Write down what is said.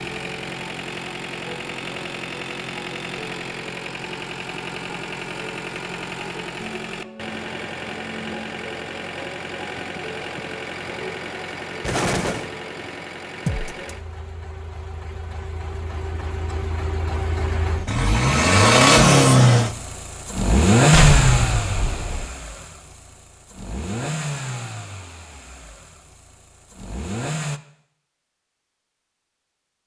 (no speech)